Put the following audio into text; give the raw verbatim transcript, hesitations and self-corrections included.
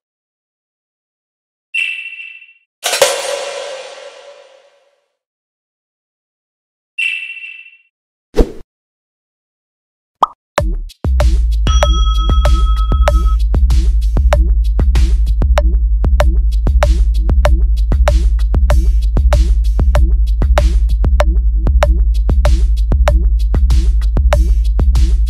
(no speech)